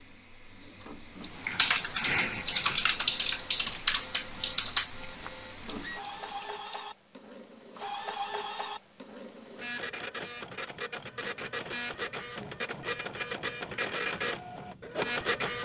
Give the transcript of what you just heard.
(no speech)